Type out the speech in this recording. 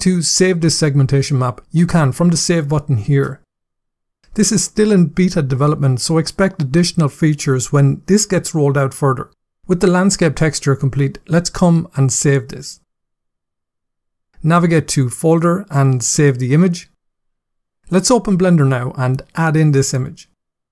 to save this segmentation map, you can from the save button here. This is still in beta development, so expect additional features when this gets rolled out further. With the landscape texture complete, let's come and save this. Navigate to Folder and save the image. Let's open Blender now and add in this image.